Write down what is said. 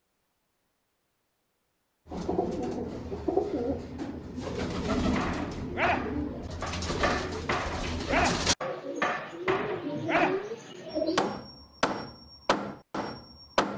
(no speech)